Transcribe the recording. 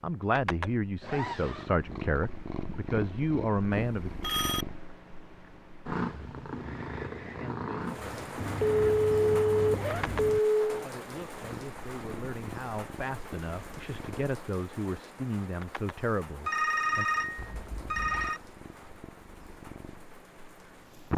I'm glad to hear you say so, Sergeant Carrick, because you are a man of... But it looked as if they were learning how fast enough just to get at those who were stinging them so terribly.